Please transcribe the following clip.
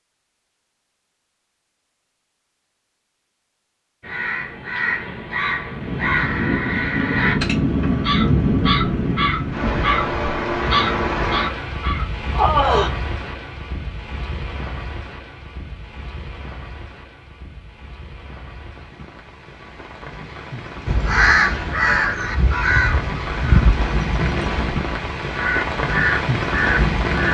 (no speech)